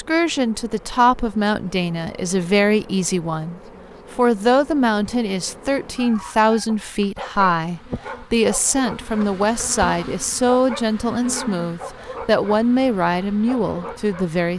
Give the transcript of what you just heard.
excursion to the top of Mount Dana is a very easy one, for though the mountain is 13,000 feet high, the ascent from the west side is so gentle and smooth that one may ride a mule through the very